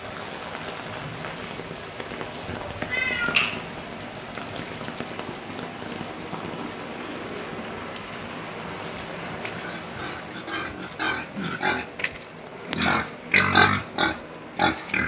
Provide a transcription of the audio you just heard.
(no speech)